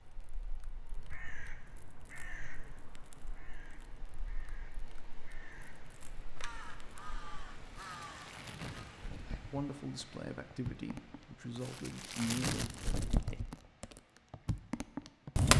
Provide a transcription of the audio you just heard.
Wonderful display of activity, which resulted in music.